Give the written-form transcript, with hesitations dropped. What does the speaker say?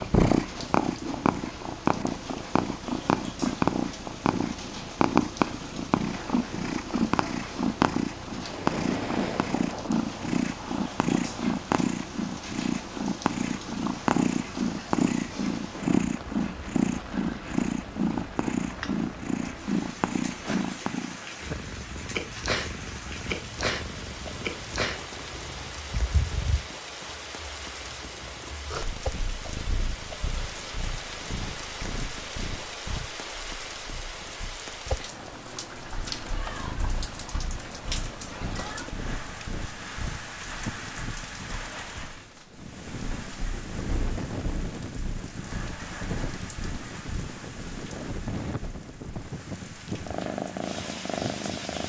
(no speech)